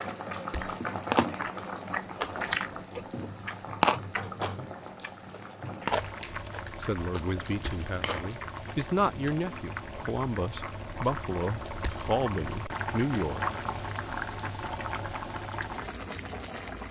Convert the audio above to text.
said Lord Wisbeach impassively, "is not your nephew, Columbus, Buffalo, Albany, New York."